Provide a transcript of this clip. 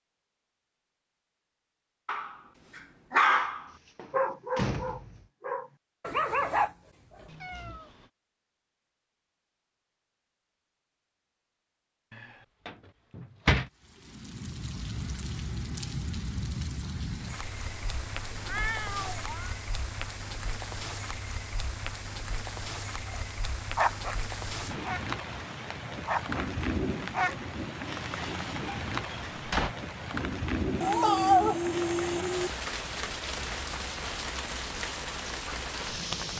(no speech)